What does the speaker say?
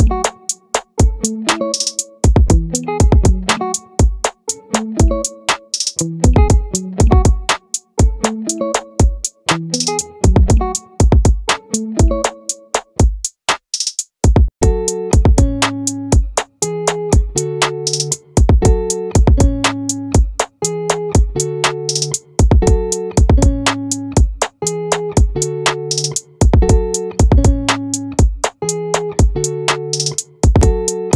(no speech)